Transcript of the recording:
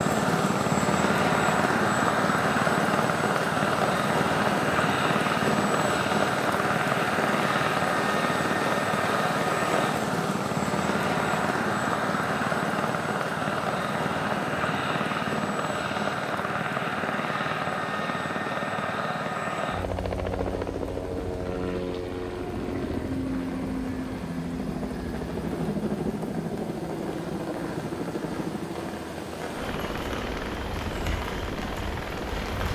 (no speech)